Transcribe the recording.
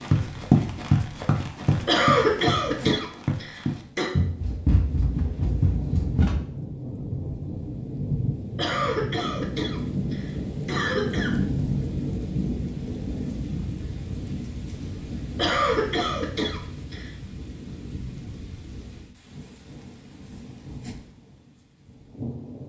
(no speech)